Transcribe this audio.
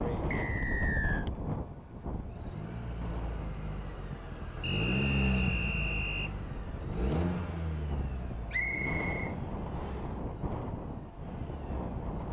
(no speech)